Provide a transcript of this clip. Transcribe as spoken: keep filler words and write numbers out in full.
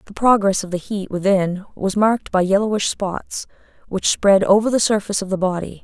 The progress of the heat within was marked by yellowish spots, which spread over the surface of the body.